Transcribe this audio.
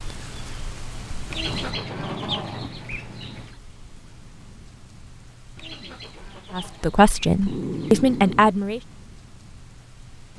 Ask the question. Basement and admiration.